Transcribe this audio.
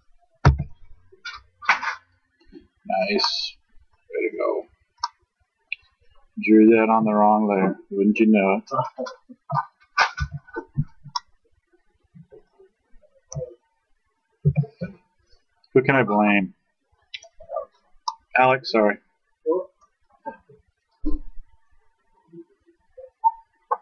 Nice. Way to go. Drew that on the wrong layer. Wouldn't you know it? Who can I blame? Alex, sorry.